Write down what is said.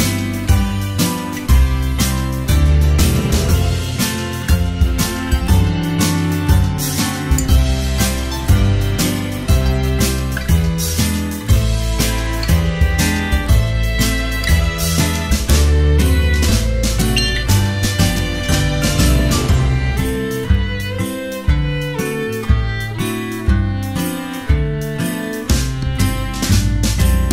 (no speech)